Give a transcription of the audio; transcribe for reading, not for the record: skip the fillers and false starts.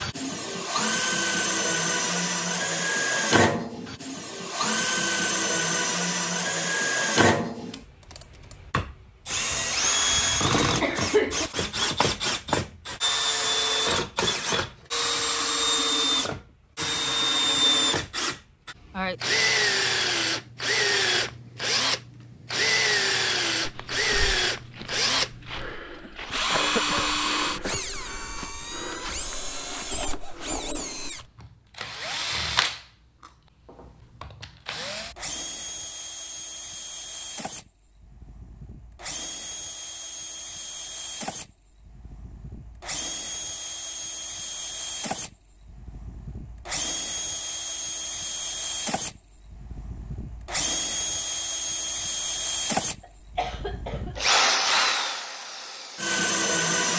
All right.